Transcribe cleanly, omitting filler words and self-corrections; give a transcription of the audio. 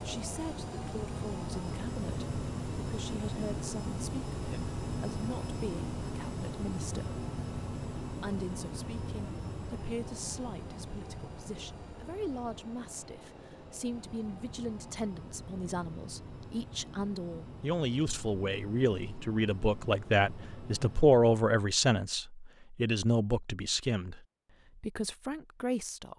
She said that Lord Fawn was in the cabinet because she had heard someone speak of him as not being a cabinet minister, and in so speaking appeared to slight his political position. A very large mastiff seemed to be in vigilant attendance upon these animals, each and all. The only useful way, really, to read a book like that is to pore over every sentence. It is no book to be skimmed. Because Frank Greystock